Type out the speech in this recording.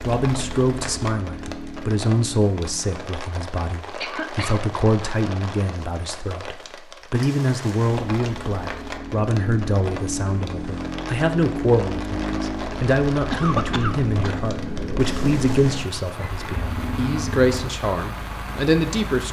Robin strove to smile at them, but his own soul was sick within his body. He felt the cord tighten again about his throat. But even as the world wheeled black, Robin heard dully the sound of a word. I have no quarrel with Lucas, and I will not come between him and your heart, which pleads against yourself on his behalf. Ease, grace, and charm, and in the deeper